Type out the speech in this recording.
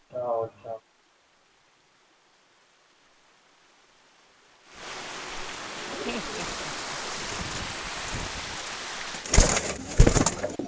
Ciao, ciao.